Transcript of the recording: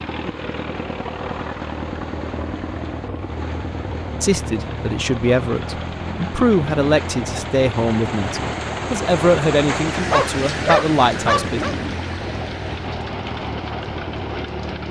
Insisted that it should be Everett, and Prue had elected to stay home with Nettie, as Everett heard anything from Ottawa about the lighthouse business.